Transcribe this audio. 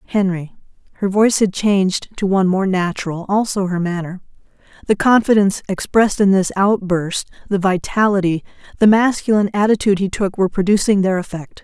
Henry. Her voice had changed to one more natural, also her manner. The confidence expressed in this outburst, the vitality, the masculine attitude he took were producing their effect.